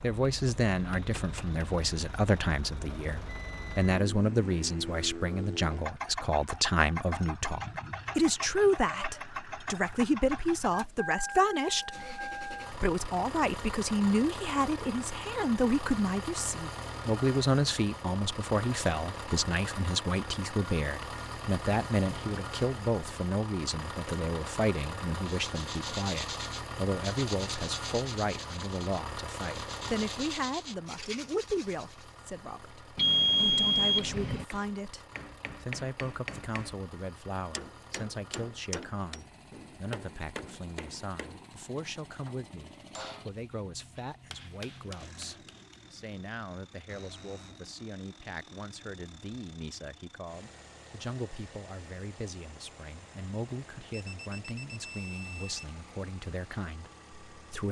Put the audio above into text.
Their voices then are different from their voices at other times of the year, and that is one of the reasons why spring in the jungle is called the time of new talk. It is true that, directly he bit a piece off, the rest vanished. But it was all right because he knew he had it in his hand, though he could neither see. Mowgli was on his feet almost before he fell, his knife and his white teeth were bared, and at that minute he would have killed both for no reason but that they were fighting when he wished them to be quiet, although every wolf has full right under the law to fight. Then if we had the mutton, it would be real, said Robert. Oh, don't I wish we could find it. Since I broke up the council with the Red Flower, since I killed Shere Khan, none of the pack could fling me aside. The four shall come with me, for they grow as fat as white grubs. Say now that the hairless wolf of the Seeonee pack once herded thee, Misa, he called. The jungle people are very busy in the spring, and Mowgli could hear them grunting and screaming and whistling according to their kind.